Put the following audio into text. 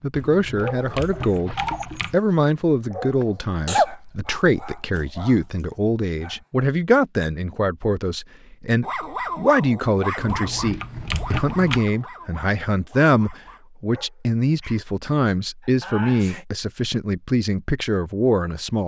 But the grocer had a heart of gold, ever mindful of the good old times, a trait that carries youth into old age. "What have you got, then?" inquired Porthos. "And why do you call it a country seat?" "They hunt my game, and I hunt them, which in these peaceful times is for me a sufficiently pleasing picture of war on a small